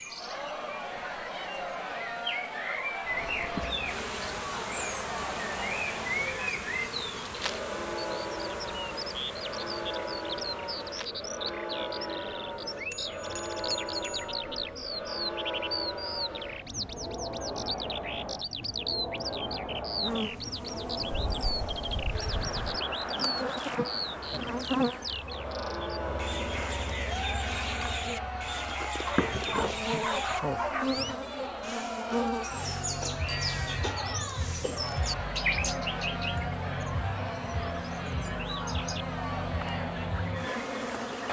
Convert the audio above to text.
(no speech)